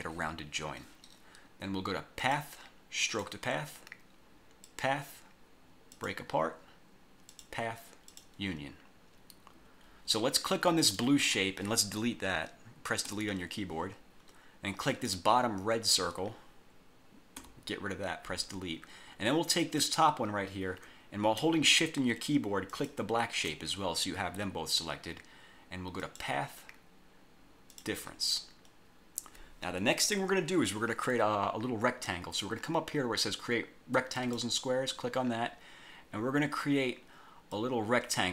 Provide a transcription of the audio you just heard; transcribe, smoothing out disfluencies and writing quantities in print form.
a rounded join. Then we'll go to path, stroke to path, path, break apart, path, union. So let's click on this blue shape and let's delete that. Press delete on your keyboard and click this bottom red circle. Get rid of that, press delete. And then we'll take this top one right here, and while holding shift on your keyboard, click the black shape as well so you have them both selected. And we'll go to path, difference. Now the next thing we're going to do is we're going to create a little rectangle. So we're going to come up here where it says create rectangles and squares, click on that, and we're going to create a little rectangle.